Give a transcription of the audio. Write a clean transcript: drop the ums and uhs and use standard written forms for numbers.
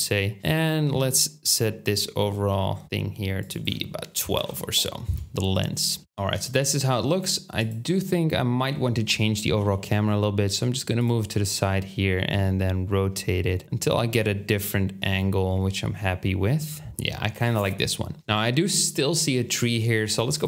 say. And let's set this overall thing here to be about 12 or so, the lens. All right, so this is how it looks. I do think I might want to change the overall camera a little bit. So I'm just gonna move to the side here and then rotate it until I get a different angle, which I'm happy with. Yeah, I kind of like this one. Now I do still see a tree here, so let's go